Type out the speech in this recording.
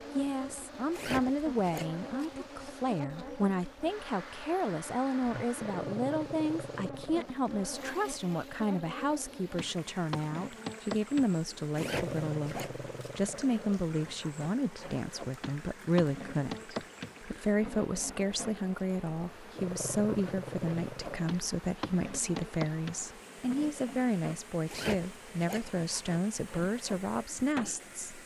Yes, I'm coming to the wedding, I declare. When I think how careless Eleanor is about little things, I can't help mistrusting what kind of a housekeeper she'll turn out. She gave him the most delightful little look, just to make him believe she wanted to dance with him, but really couldn't. But Fairyfoot was scarcely hungry at all. He was so eager for the night to come so that he might see the fairies. And he is a very nice boy, too. Never throws stones at birds or robs nests.